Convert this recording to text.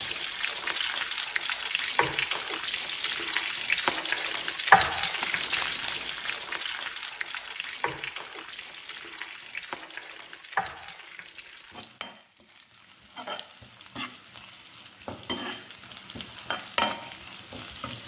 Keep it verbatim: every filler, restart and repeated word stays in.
(no speech)